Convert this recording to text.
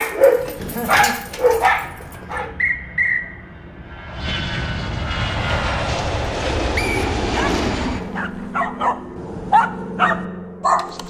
(no speech)